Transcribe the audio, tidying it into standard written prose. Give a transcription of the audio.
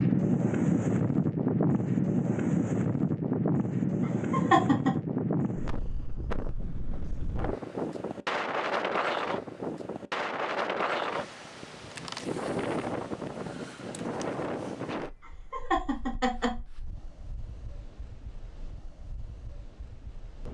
(no speech)